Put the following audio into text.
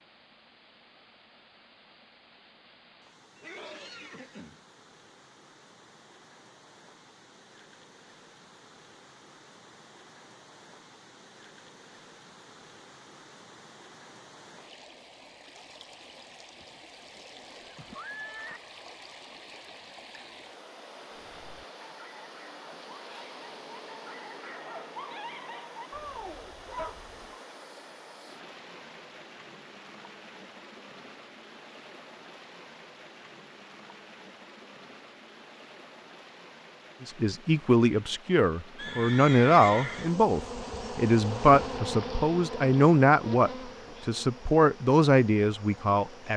Is equally obscure, or none at all, in both. It is but a supposed I know not what, to support those ideas we call